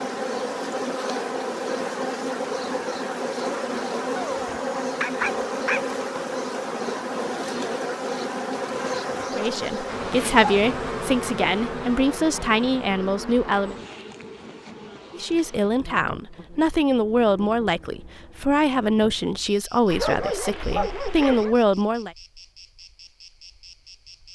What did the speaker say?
Gets heavier, sinks again, and brings those tiny animals new elements. She is ill in town. Nothing in the world more likely, for I have a notion she is always rather sickly. Nothing in the world more likely.